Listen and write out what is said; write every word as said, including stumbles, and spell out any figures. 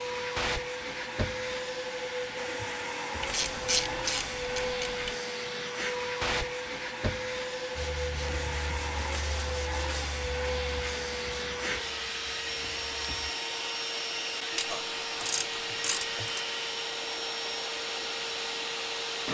(no speech)